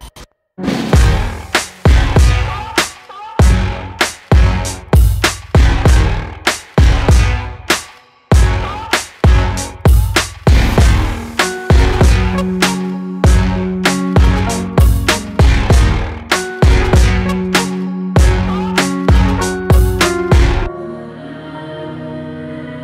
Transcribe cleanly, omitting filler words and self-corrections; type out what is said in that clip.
(no speech)